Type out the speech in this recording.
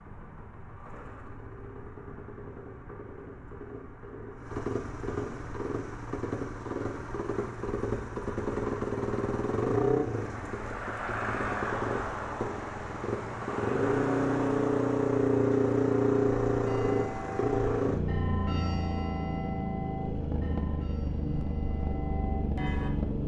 (no speech)